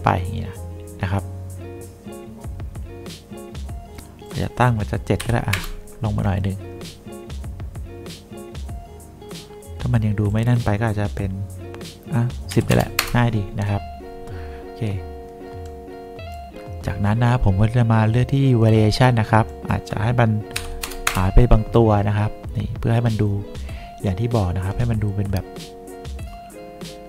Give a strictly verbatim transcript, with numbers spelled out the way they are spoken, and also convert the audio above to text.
ไปอย่างนี้นะนะครับจะตั้งมันจะเจ็ดก็ได้อ่ะลงมาหน่อยหนึ่งถ้ามันยังดูไม่นั่นไปก็อาจจะเป็นอ่ะสิบนี่แหละง่ายดีนะครับโอเคจากนั้นนะผมก็จะมาเลือกที่ variation นะครับอาจจะให้มันหายไปบางตัวนะครับนี่เพื่อให้มันดูอย่างที่บอกนะครับให้มันดูเป็นแบบ